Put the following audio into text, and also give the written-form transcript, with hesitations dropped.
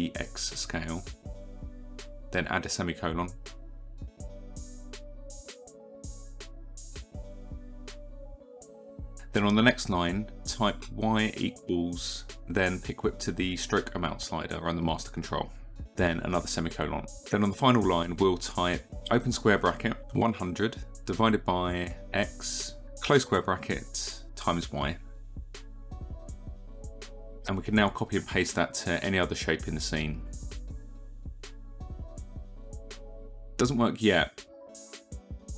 X scale, then add a semicolon. Then on the next line, type y equals, then pick whip to the stroke amount slider on the master control, then another semicolon. Then on the final line, we'll type open square bracket 100 divided by x, close square bracket times y. And we can now copy and paste that to any other shape in the scene. Doesn't work yet.